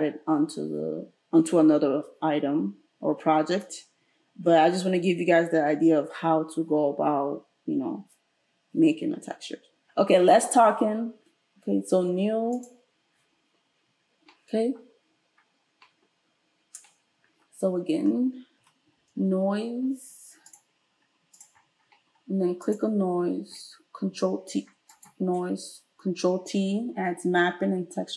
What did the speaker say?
it onto another item or project. But I just want to give you guys the idea of how to go about, you know, making a texture. Okay, let's talking. Okay, so new. Okay. So again, noise. And then click on noise, Control T, noise, Control T adds mapping and texture.